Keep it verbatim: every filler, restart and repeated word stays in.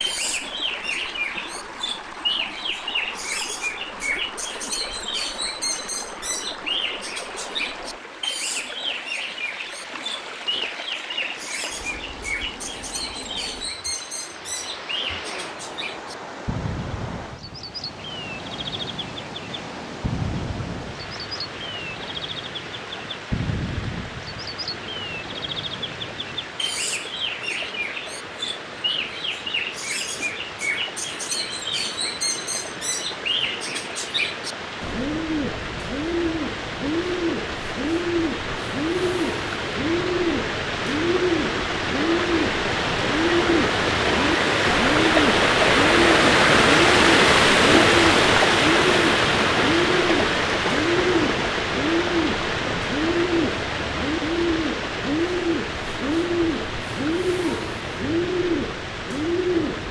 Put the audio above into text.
(no speech)